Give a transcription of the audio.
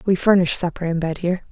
We furnish supper and bed here.